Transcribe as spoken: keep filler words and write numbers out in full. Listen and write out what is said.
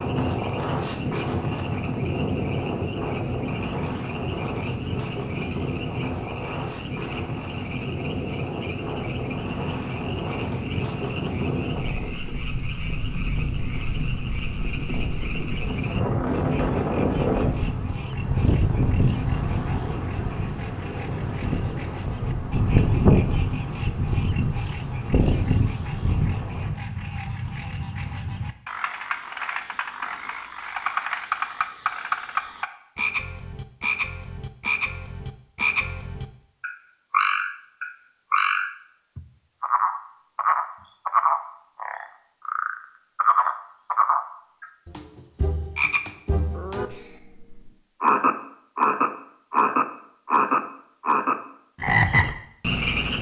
(no speech)